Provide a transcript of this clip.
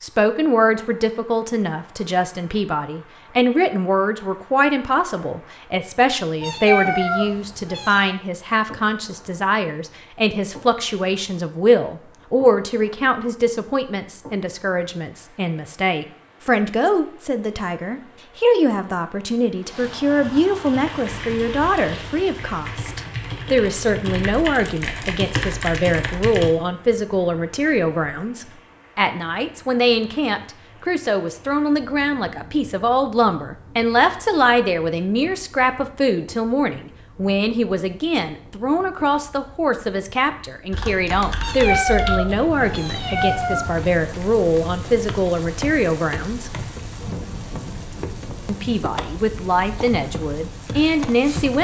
Spoken words were difficult enough to Justin Peabody, and written words were quite impossible, especially if they were to be used to define his half-conscious desires and his fluctuations of will, or to recount his disappointments and discouragements and mistakes. "Friend Goat," said the tiger, "here you have the opportunity to procure a beautiful necklace for your daughter, free of cost." There is certainly no argument against this barbaric rule on physical or material grounds. At nights, when they encamped, Crusoe was thrown on the ground like a piece of old lumber, and left to lie there with a mere scrap of food till morning, when he was again thrown across the horse of his captor and carried on. There is certainly no argument against this barbaric rule on physical or material grounds. Peabody with Life in Edgewood, and Nancy